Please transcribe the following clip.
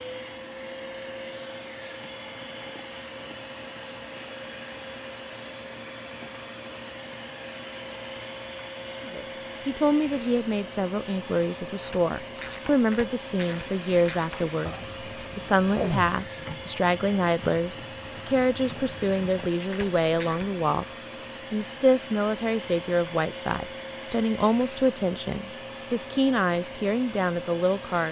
He told me that he had made several inquiries at the store. I remembered the scene for years afterwards. The sunlit path, the straggling idlers, the carriages pursuing their leisurely way along the walks, and the stiff military figure of Whiteside, standing almost to attention, his keen eyes peering down at the little cart